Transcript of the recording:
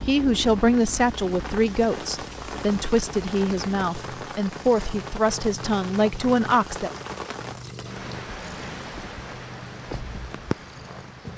He who shall bring the satchel with 3 goats. Then twisted he his mouth, and forth he thrust his tongue, like to an ox that